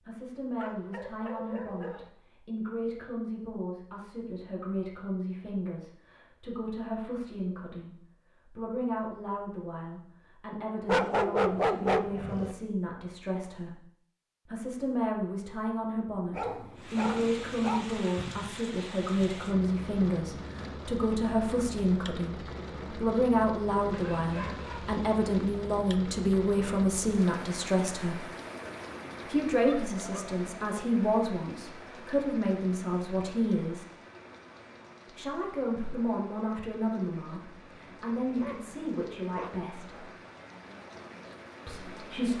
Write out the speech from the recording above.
Her sister Mary was tying on her bonnet in great clumsy bows as suited her great clumsy fingers to go to her fustian cutting, blubbering out loud the while, and evidently longing to be away from a scene that distressed her. Her sister Mary was tying on her bonnet in great clumsy bows as suited her great clumsy fingers to go to her fustian cutting, blubbering out loud the while, and evidently longing to be away from a scene that distressed her. Few draper's assistants, as he was once, could have made themselves what he is. Shall I go and put them on one after another, Mamma, and then you can see which you like best? She stood